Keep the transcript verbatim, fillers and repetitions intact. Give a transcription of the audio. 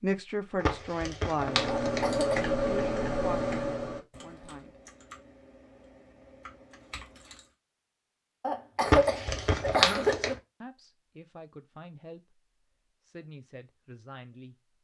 Mixture for destroying flies. One kind. Perhaps if I could find help, Sydney said resignedly.